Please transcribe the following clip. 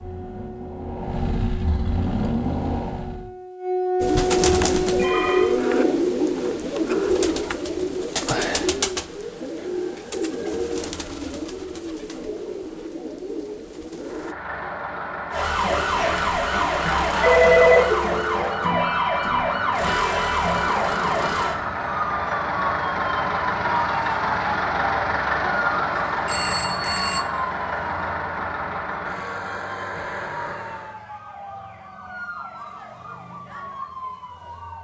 (no speech)